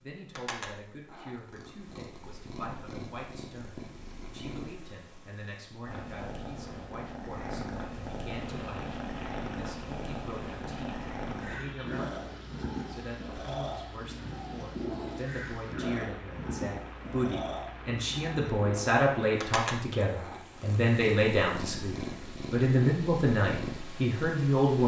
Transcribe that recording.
Then he told her that a good cure for toothache was to bite on a white stone. She believed him, and the next morning got a piece of white quartz and began to bite. This only broke her teeth and made her mouth bleed, so that the pain was worse than before. Then the boy jeered at her and said, "Booty," and she and the boy sat up late talking together, and then they lay down to sleep. But in the middle of the night he heard the old woman